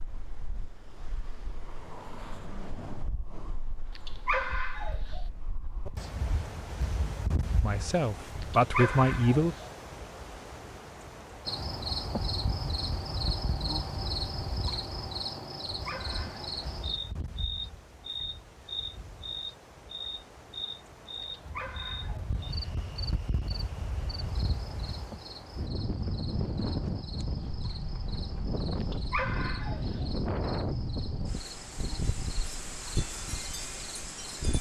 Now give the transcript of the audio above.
Myself, but with my evil.